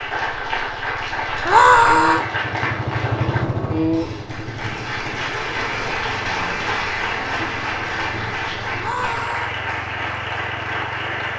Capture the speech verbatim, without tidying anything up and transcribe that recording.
(no speech)